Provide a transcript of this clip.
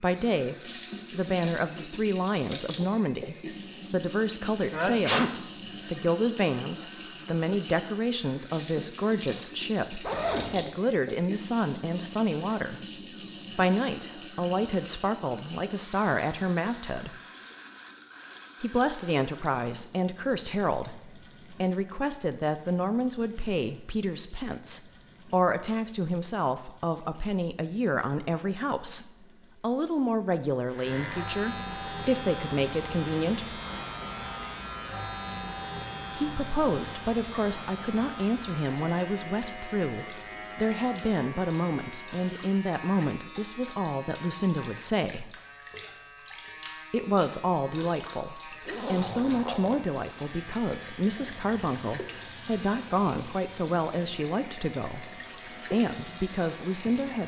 By day, the banner of the 3 Lions of Normandy, the diverse colored sails, the gilded vans, the many decorations of this gorgeous ship, had glittered in the sun and sunny water. By night, a light had sparkled like a star at her masthead. He blessed the enterprise and cursed Harold, and requested that the Normans would pay Peter's pence, or a tax to himself of a penny a year on every house, a little more regularly in future, if they could make it convenient. He proposed, but of course I could not answer him when I was wet through. There had been but a moment, and in that moment this was all that Lucinda would say. It was all delightful, and so much more delightful because Mrs. Carbuncle had not gone quite so well as she liked to go, and because Lucinda had